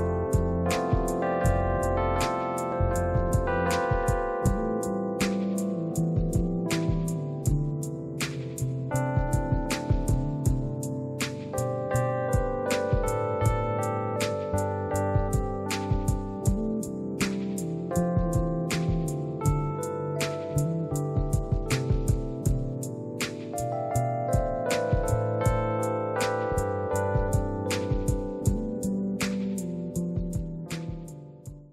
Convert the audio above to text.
(no speech)